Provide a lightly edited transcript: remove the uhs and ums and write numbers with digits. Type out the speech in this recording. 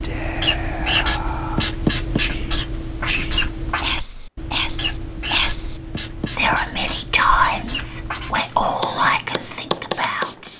There are many times where all I can think about